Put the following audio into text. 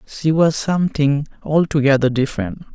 She was something altogether different.